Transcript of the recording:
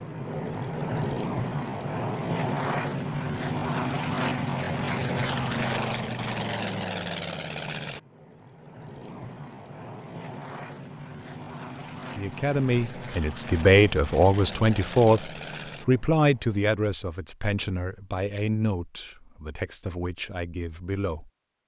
The Academy, in its debate of August 24th, replied to the address of its pensioner by a note, the text of which I give below.